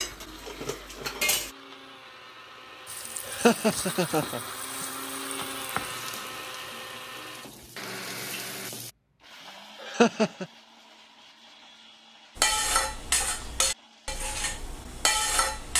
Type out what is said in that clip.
(no speech)